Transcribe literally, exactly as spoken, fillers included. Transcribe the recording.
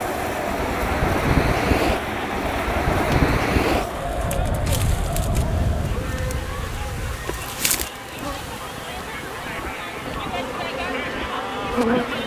(no speech)